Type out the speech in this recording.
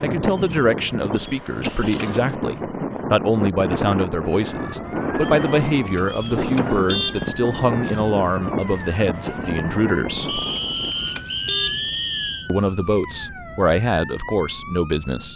I could tell the direction of the speakers pretty exactly, not only by the sound of their voices, but by the behavior of the few birds that still hung in alarm above the heads of the intruders. One of the boats, where I had, of course, no business.